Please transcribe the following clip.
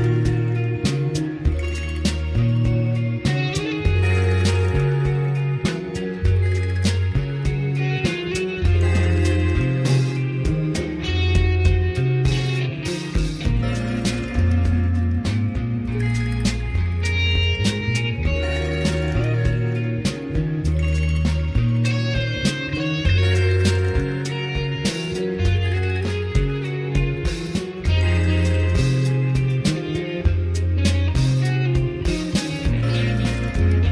(no speech)